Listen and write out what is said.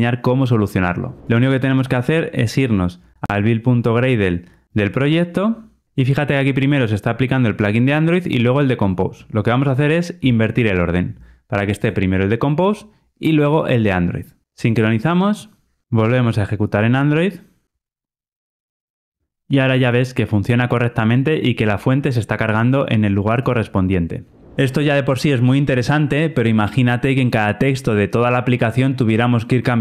enseñar cómo solucionarlo. Lo único que tenemos que hacer es irnos al build.gradle del proyecto y fíjate que aquí primero se está aplicando el plugin de Android y luego el de Compose. Lo que vamos a hacer es invertir el orden para que esté primero el de Compose y luego el de Android. Sincronizamos, volvemos a ejecutar en Android y ahora ya ves que funciona correctamente y que la fuente se está cargando en el lugar correspondiente. Esto ya de por sí es muy interesante, pero imagínate que en cada texto de toda la aplicación tuviéramos que ir cambiando